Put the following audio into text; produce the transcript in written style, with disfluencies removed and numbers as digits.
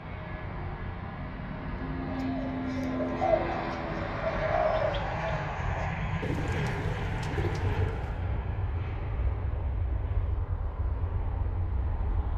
(no speech)